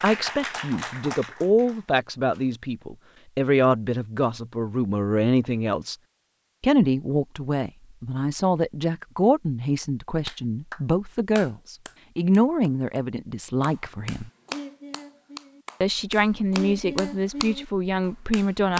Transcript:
I expect you to dig up all the facts about these people, every odd bit of gossip or rumor or anything else." Kennedy walked away, but I saw that Jack Gordon hastened to question both the girls, ignoring their evident dislike for him. She drank in the music with this beautiful young prima donna.